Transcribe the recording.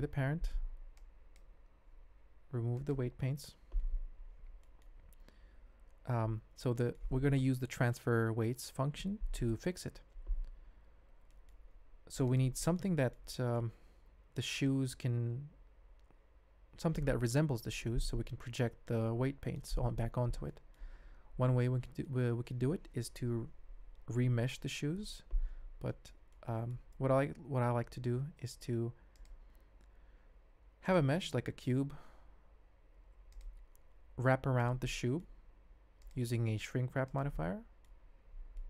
the parent, remove the weight paints. So we're going to use the transfer weights function to fix it. So we need something that the shoes can, something that resembles the shoes, so we can project the weight paints back onto it. One way we can do it is to remesh the shoes, but what I like to do is to have a mesh like a cube wrap around the shoe using a shrink wrap modifier,